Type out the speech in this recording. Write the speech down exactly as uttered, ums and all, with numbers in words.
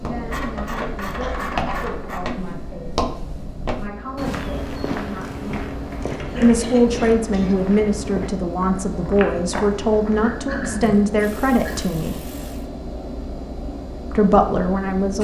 And the school tradesmen who administered to the wants of the boys were told not to extend their credit to me. Doctor Butler, when I was